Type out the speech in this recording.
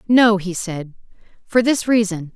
"No," he said. "For this reason.